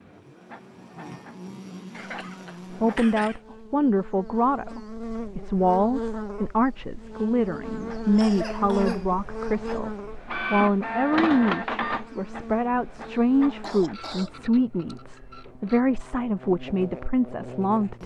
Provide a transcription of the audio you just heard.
opened out a wonderful grotto, its walls and arches glittering with many-colored rock crystals, while in every niche were spread out strange fruits and sweetmeats, the very sight of which made the princess long to